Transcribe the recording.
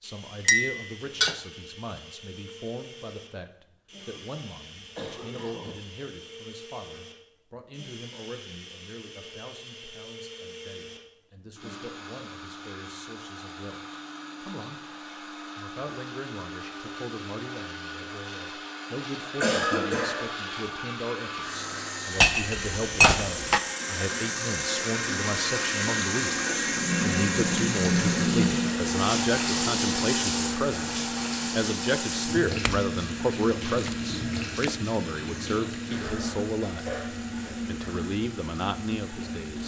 Some idea of the richness of these mines may be formed by the fact that one mine, which Hannibal had inherited from his father, brought into him a revenue of nearly 1,000 pounds a day, and this was but one of his various sources of wealth. Come along. And without lingering longer, she took hold of Marty Lang and led her away. No good fortune can be expected to attend our efforts unless we have the help of Charlie. I have 8 men sworn into my section among the Weasleys. We need but 2 more to complete it. Does not object to contemplation for the present, as objective spirit rather than corporeal presence. Grace Melbury would serve to keep his soul alive, and to relieve the monotony of his days.